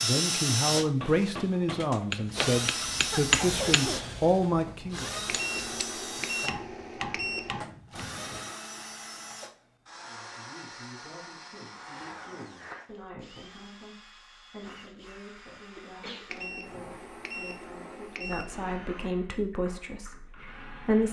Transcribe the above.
Then King Howell embraced him in his arms and said, "Sir Tristram, all my kingdom." Outside became too boisterous, and the